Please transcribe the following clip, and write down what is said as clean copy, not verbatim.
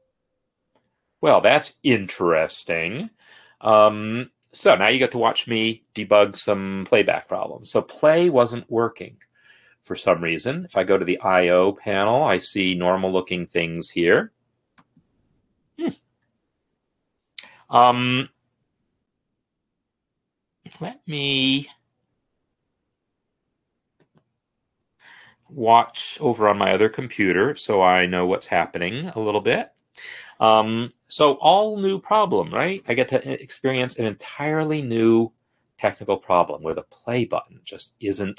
Well, that's interesting. So now you get to watch me debug some playback problems. So play wasn't working for some reason. If I go to the I/O panel, I see normal looking things here. Let me watch over on my other computer so I know what's happening a little bit. So all new problem, right? I get to experience an entirely new technical problem where the play button just isn't